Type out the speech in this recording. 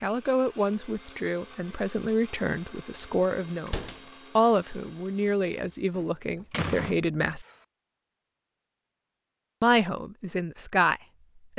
Calico at once withdrew and presently returned with a score of gnomes, all of whom were nearly as evil-looking as their hated master. My home is in the sky,